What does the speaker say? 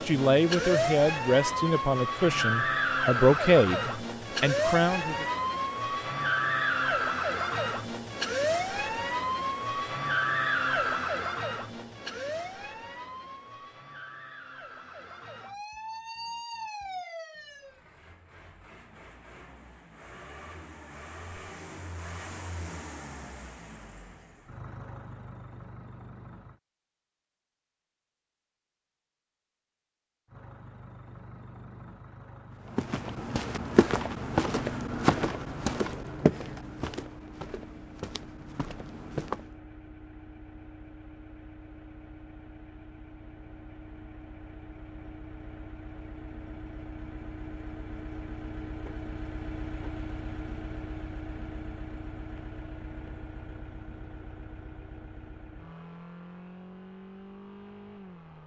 She lay with her head resting upon a cushion of brocade, and crowned with